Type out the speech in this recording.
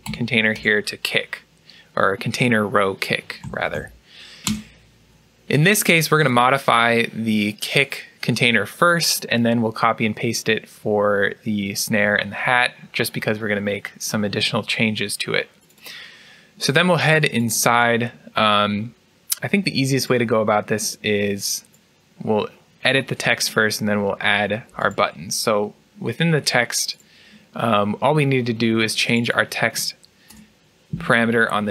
container here to kick, or a container row kick rather. In this case, we're going to modify the kick container first, and then we'll copy and paste it for the snare and the hat, just because we're going to make some additional changes to it. So then we'll head inside. I think the easiest way to go about this is we'll edit the text first, and then we'll add our buttons. So within the text, all we need to do is change our text parameter on the